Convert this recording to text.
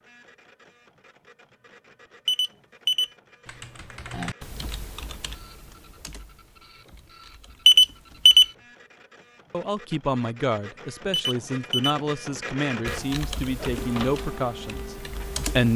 I'll keep on my guard, especially since the Nautilus's commander seems to be taking no precautions. And